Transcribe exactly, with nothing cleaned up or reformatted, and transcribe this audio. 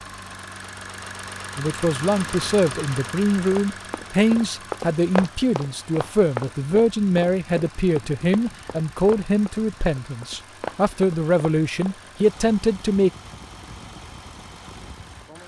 which was long preserved in the green room, Haynes had the impudence to affirm that the Virgin Mary had appeared to him and called him to repentance. After the Revolution, he attempted to make